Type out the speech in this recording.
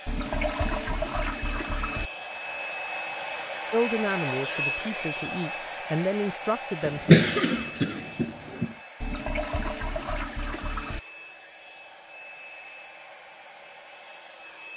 Killed an animal for the people to eat, and then instructed them to